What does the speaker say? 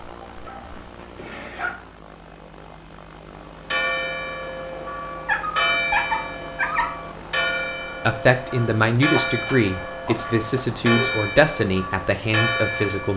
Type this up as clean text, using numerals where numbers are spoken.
affect in the minutest degree its vicissitudes or destiny at the hands of physical